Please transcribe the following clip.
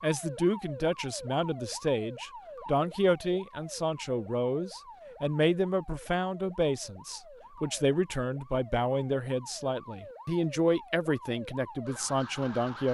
As the Duke and Duchess mounted the stage, Don Quixote and Sancho rose and made them a profound obeisance, which they returned by bowing their heads slightly. He enjoyed everything connected with Sancho and Don Quixote.